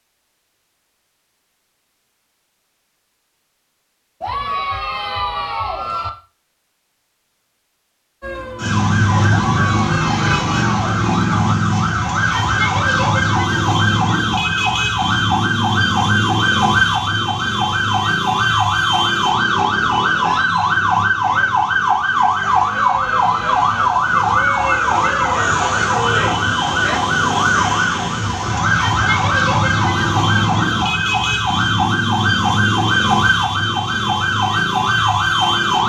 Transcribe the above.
(no speech)